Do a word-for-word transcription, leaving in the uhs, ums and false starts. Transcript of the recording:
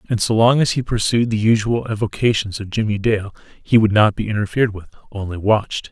and so long as he pursued the usual avocations of Jimmie Dale, he would not be interfered with, only watched.